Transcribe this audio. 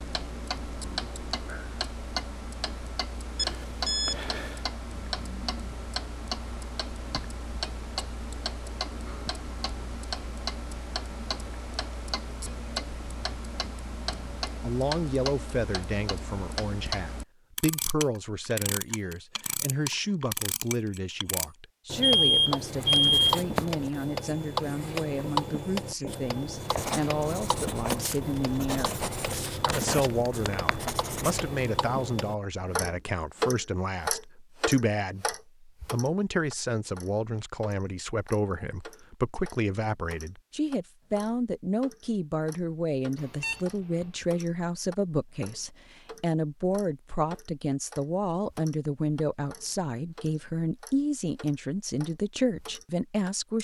A long yellow feather dangled from her orange hat. Big pearls were set in her ears, and her shoe buckles glittered as she walked. Surely it must have hanged a great many on its underground way among the roots of things, and all else that lies hidden in the earth. Gotta sell Waldron out. Must have made $1,000 out of that account, first and last. Too bad. A momentary sense of Waldron's calamity swept over him, but quickly evaporated. She had found that no key barred her way into this little red treasure house of a bookcase, and a board propped against the wall under the window outside gave her an easy entrance into the church. Van asked where